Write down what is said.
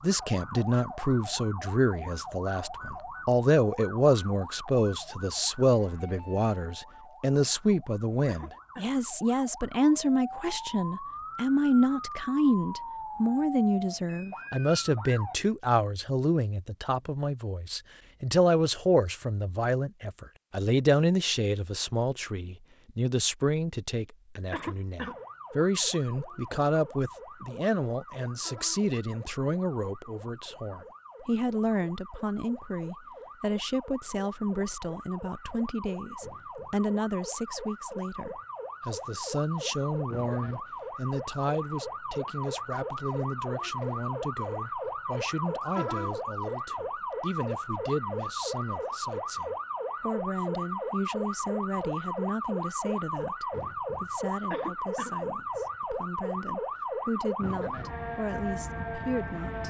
This camp did not prove so dreary as the last one, although it was more exposed to the swell of the big waters and the sweep of the wind. Yes, but answer my question. Am I not kind? More than you deserve. I must have been 2 hours hallooing at the top of my voice until I was hoarse from the violent effort. I lay down in the shade of a small tree near the spring to take an afternoon nap. Very soon we caught up with the animal and succeeded in throwing a rope over its horn. He had learned upon inquiry that a ship would sail from Bristol in about 20 days, and another 6 weeks later. As the sun shone warm and the tide was taking us rapidly in the direction we wanted to go, why shouldn't I doze a little too, even if we did miss some of the sightseeing? Poor Brandon, usually so ready, had nothing to say to that, but sat in helpless silence upon Brandon, who did not, or at least appeared not,